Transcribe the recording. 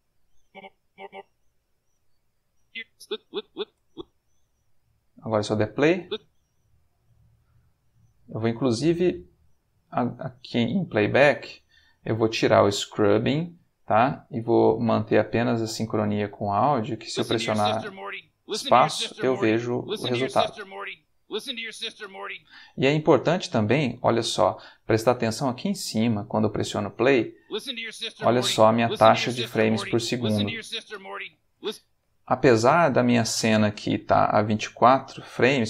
Agora, se eu der play, eu vou inclusive, aqui em playback, eu vou tirar o scrubbing, tá? E vou manter apenas a sincronia com o áudio, que se eu pressionar espaço, eu vejo o resultado. E é importante também, olha só, prestar atenção aqui em cima, quando eu pressiono play, olha só a minha taxa de frames por segundo. Apesar da minha cena aqui estar a 24 frames